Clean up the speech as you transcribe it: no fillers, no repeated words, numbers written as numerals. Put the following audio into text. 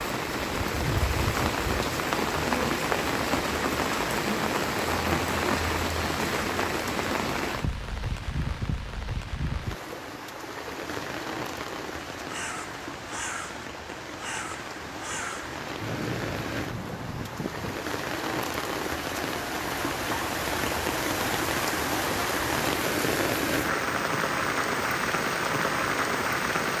(no speech)